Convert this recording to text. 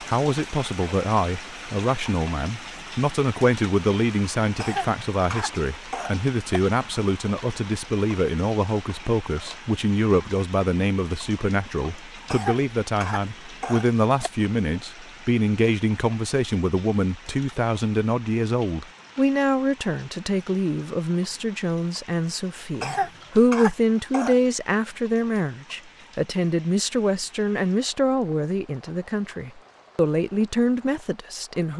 How was it possible that I, a rational man, not unacquainted with the leading scientific facts of our history, and hitherto an absolute and utter disbeliever in all the hocus-pocus, which in Europe goes by the name of the supernatural, could believe that I had, within the last few minutes, been engaged in conversation with a woman 2,000 and odd years old? We now return to take leave of Mr. Jones and Sophia, who within 2 days after their marriage attended Mr. Western and Mr. Allworthy into the country, though lately turned Methodist in